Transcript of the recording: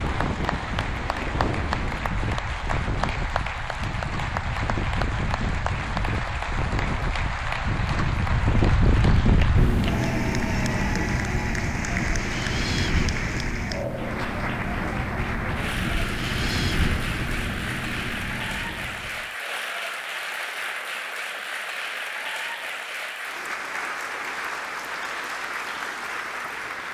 (no speech)